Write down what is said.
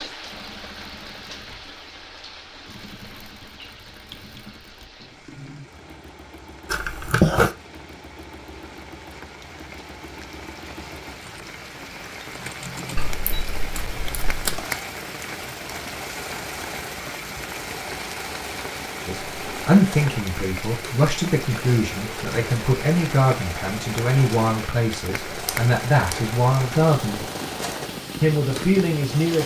Unthinking people rush to the conclusion that they can put any garden plant into any wild places and that is wild gardening. Tim, well, the feeling is nearer